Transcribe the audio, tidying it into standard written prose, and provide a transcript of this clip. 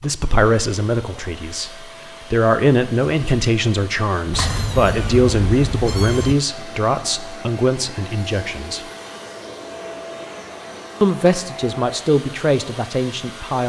This papyrus is a medical treatise. There are in it no incantations or charms, but it deals in reasonable remedies, draughts, unguents, and injections. Some vestiges might still be traced of that ancient pile